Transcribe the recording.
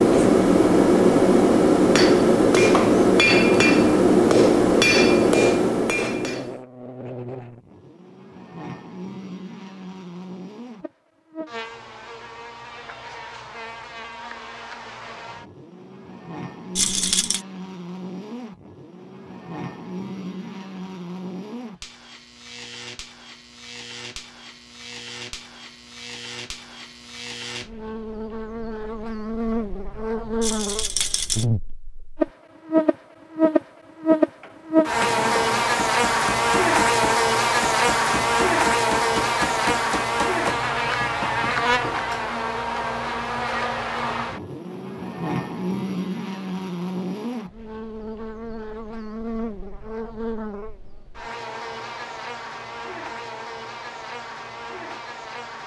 (no speech)